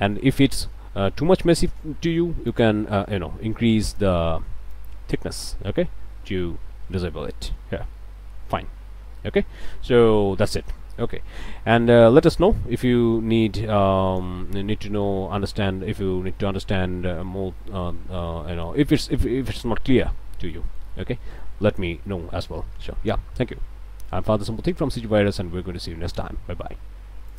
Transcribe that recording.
and if it's too much messy to you, you can increase the thickness, okay, to disable it. Yeah, fine. Okay, so that's it. Okay, and let us know if you need to understand more, if it's not clear to you. Okay, let me know as well. So yeah, thank you. I'm Father Sampathik from CG Virus, and we're going to see you next time. Bye bye.